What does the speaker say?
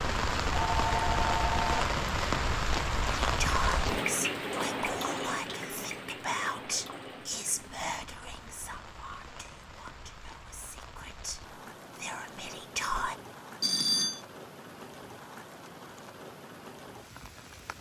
Darlings, when all I can think about is murdering someone. Do you want to know a secret? There are many times.